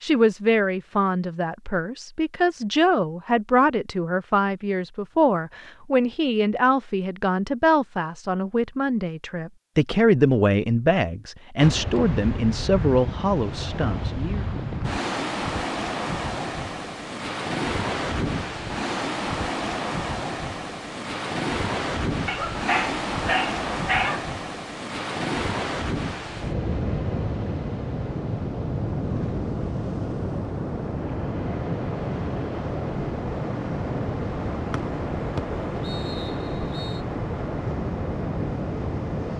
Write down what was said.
She was very fond of that purse because Joe had brought it to her 5 years before, when he and Alfie had gone to Belfast on a Whit-Monday trip. They carried them away in bags and stored them in several hollow stumps near.